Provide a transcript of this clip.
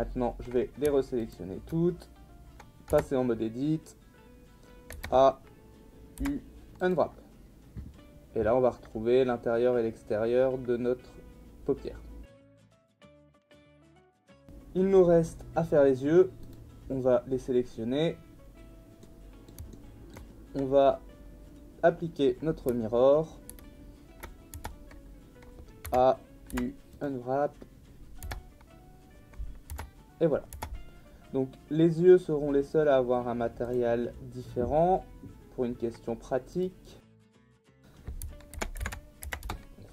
Maintenant, je vais les resélectionner toutes, passer en mode edit, unwrap. Et là, on va retrouver l'intérieur et l'extérieur de notre paupière. Il nous reste à faire les yeux. On va les sélectionner. On va appliquer notre mirror. Unwrap. Et voilà. Donc les yeux seront les seuls à avoir un matériel différent pour une question pratique.